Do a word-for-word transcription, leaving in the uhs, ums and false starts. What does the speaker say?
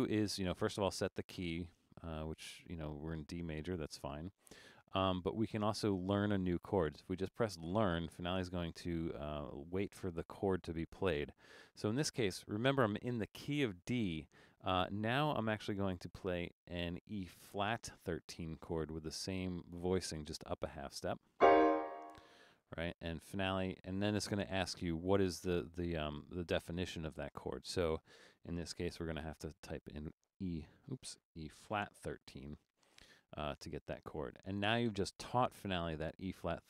is, you know, first of all, set the key, uh, which, you know, we're in D major, that's fine. Um, but we can also learn a new chord. If we just press learn, Finale is going to uh, wait for the chord to be played. So in this case, remember I'm in the key of D. Uh, now I'm actually going to play an E flat thirteen chord with the same voicing, just up a half step. Right, and Finale, and then it's going to ask you what is the the um, the definition of that chord. So in this case, we're going to have to type in E, oops, E flat thirteen uh, to get that chord. And now you've just taught Finale that E flat